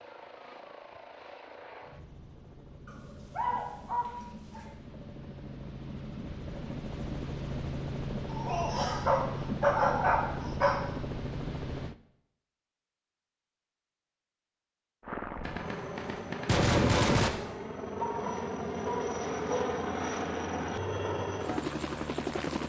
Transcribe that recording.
(no speech)